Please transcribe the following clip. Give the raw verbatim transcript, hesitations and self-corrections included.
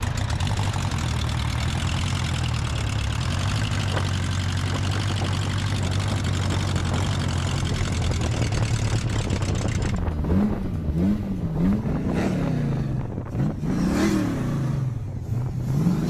(no speech)